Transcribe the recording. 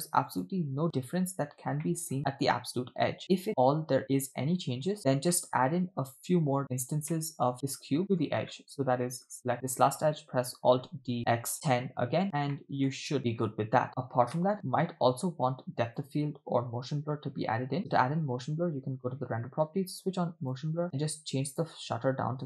absolutely no difference that can be seen at the absolute edge. If at all there is any changes, then just add in a few more instances of this cube to the edge. So that is, select this last edge, press Alt D X10 again, and you should be good with that. Apart from that, you might also want depth of field or motion blur to be added in. To add in motion blur, you can go to the render properties, switch on motion blur, and just change the shutter down to